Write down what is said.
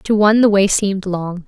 to one the way seemed long.